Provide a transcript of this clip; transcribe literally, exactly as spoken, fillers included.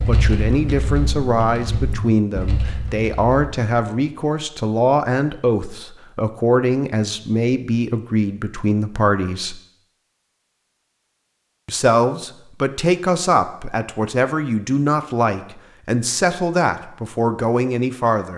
But should any difference arise between them, they are to have recourse to law and oaths, according as may be agreed between the parties. Yourselves, but take us up at whatever you do not like, and settle that before going any farther.